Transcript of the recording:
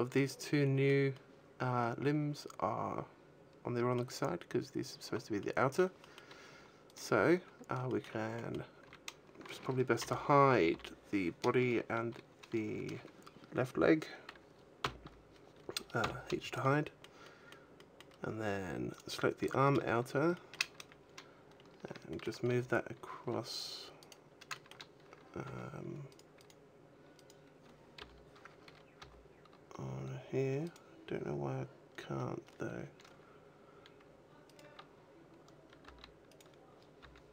These two new limbs are on the wrong side because this is supposed to be the outer. So we can, it's probably best to hide the body and the left leg, H to hide, and then select the arm outer and just move that across on here. Don't know why I can't though.